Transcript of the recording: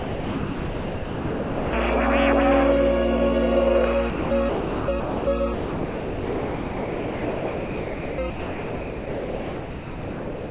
(no speech)